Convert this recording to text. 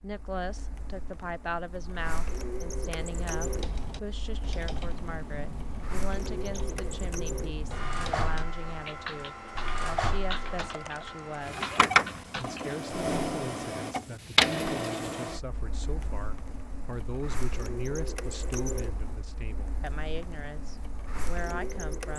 Nicholas took the pipe out of his mouth and, standing up, pushed his chair towards Margaret. He leant against the chimney piece in a lounging attitude, while she asked Bessie how she was. It's scarcely a coincidence that the two things which have suffered so far are those which are nearest the stove end of the stable. At my ignorance, where I come from,